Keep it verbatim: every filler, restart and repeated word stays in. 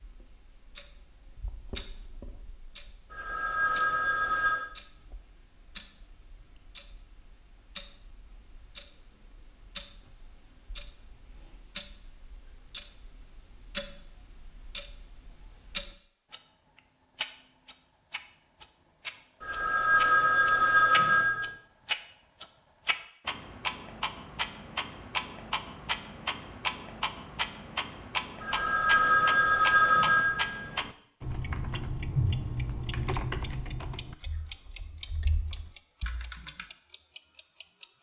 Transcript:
(no speech)